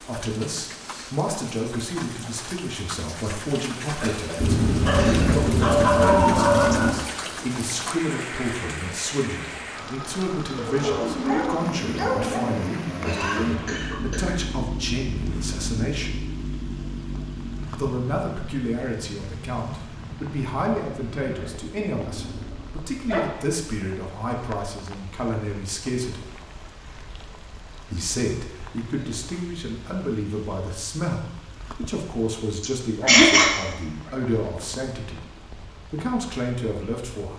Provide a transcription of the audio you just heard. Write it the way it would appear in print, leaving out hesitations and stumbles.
After this, Master Joe proceeded to distinguish himself by forging calculators, indiscriminate pilfering and swindling, interpreting visions, conjuring and finally, a touch of genuine assassination. Though another peculiarity of the Count would be highly advantageous to any of us, particularly at this period of high prices and culinary scarcity. He said he could distinguish an unbeliever by the smell, which of course was just the opposite of the odour of sanctity. The Count's claim to have lived for